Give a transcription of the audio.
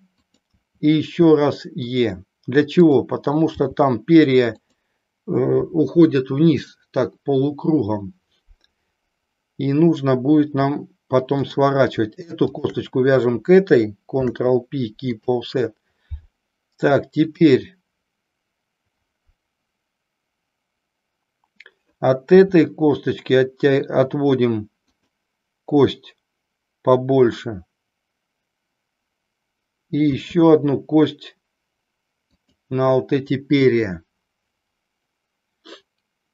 и еще раз Е. Для чего? Потому что там перья уходят вниз, так полукругом. И нужно будет нам потом сворачивать. Эту косточку вяжем к этой. Ctrl-P, Keep Offset. Так, теперь от этой косточки отводим кость побольше. И еще одну кость на вот эти перья.